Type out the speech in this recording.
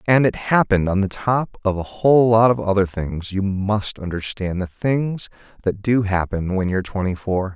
And it happened on the top of a whole lot of other things. You must understand the things that do happen when you're 24.